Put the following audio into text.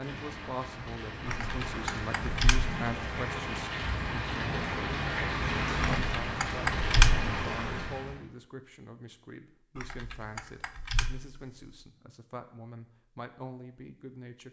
And it was possible that this transition might diffuse past questions into the present. One following the description of Miss Greeb, Lucian fancied that Mrs. Bensusan, as a fat woman, might only be good-natured